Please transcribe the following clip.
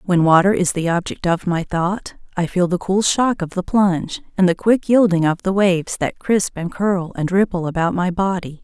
When water is the object of my thought, I feel the cool shock of the plunge and the quick yielding of the waves that crisp and curl and ripple about my body.